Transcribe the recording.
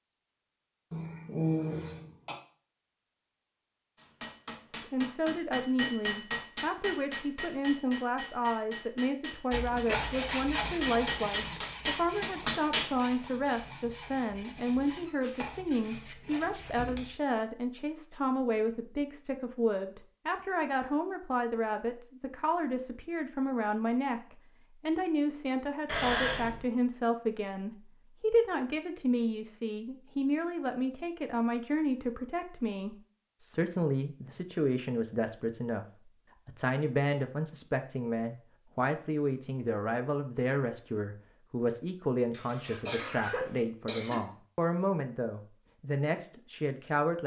and sewed it up neatly, after which he put in some glass eyes that made the toy rabbit look wonderfully lifelike. The farmer had stopped sawing to rest just then, and when he heard the singing, he rushed out of the shed and chased Tom away with a big stick of wood. "After I got home," replied the rabbit, "the collar disappeared from around my neck, and I knew Santa had called it back to himself again. He did not give it to me, you see. He merely let me take it on my journey to protect me." Certainly, the situation was desperate enough. A tiny band of unsuspecting men, quietly awaiting the arrival of their rescuer, who was equally unconscious of the trap laid for them all. For a moment, though. The next, she had cowered